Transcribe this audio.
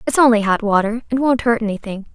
It's only hot water and won't hurt anything.